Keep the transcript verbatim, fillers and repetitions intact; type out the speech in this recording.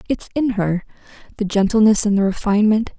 It's in her, the gentleness and the refinement.